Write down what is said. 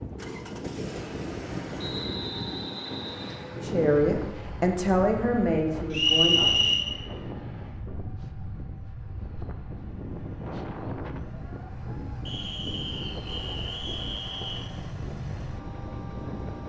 chariot and telling her maids he was going up.